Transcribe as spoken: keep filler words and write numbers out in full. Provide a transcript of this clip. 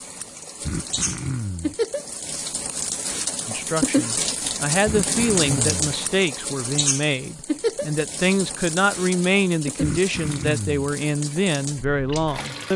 Instructions. I had the feeling that mistakes were being made, and that things could not remain in the condition that they were in then very long.